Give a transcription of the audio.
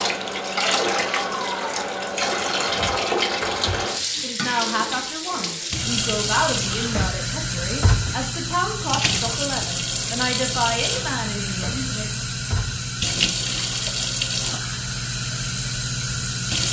It is now 1:30. We drove out of the inn yard at Petbury as the town clock struck 11, and I defy any man in England to make